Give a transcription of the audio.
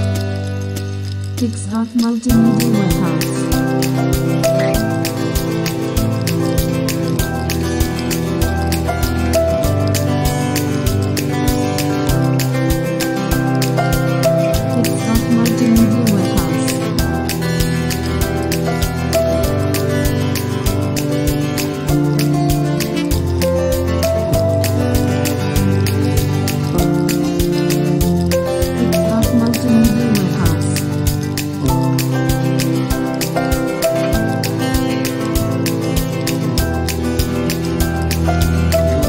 Pixart Multimedia Warehouse.